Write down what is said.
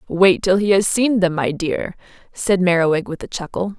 "Wait till he has seen them, my dear," said Merriwig with a chuckle.